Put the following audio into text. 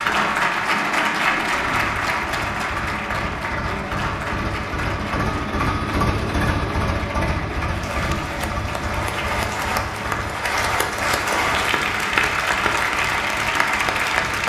(no speech)